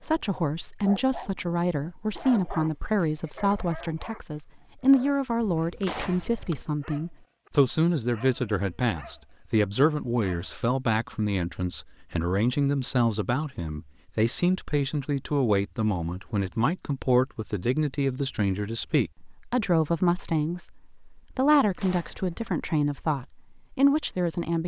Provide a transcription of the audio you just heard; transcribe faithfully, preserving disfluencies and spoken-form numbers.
Such a horse, and just such a rider, were seen upon the prairies of southwestern Texas in the year of our Lord eighteen fifty something. So soon as their visitor had passed, the observant warriors fell back from the entrance, and arranging themselves about him, they seemed patiently to await the moment when it might comport with the dignity of the stranger to speak. A drove of mustangs. The latter conducts to a different train of thought, in which there is an ambiguity.